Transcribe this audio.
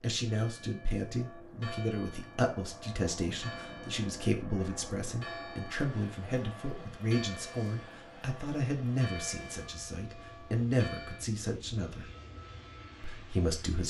as she now stood panting, looking at her with the utmost detestation that she was capable of expressing, and trembling from head to foot with rage and scorn, I thought I had never seen such a sight, and never could see such another. He must do his